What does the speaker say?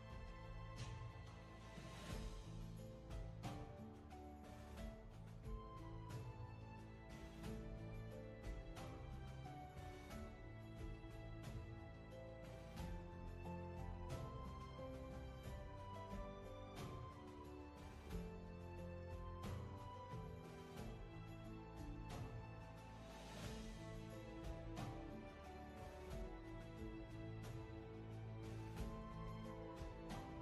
(no speech)